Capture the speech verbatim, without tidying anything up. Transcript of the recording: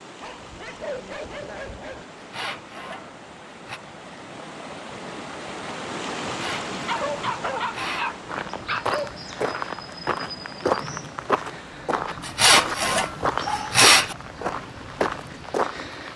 (no speech)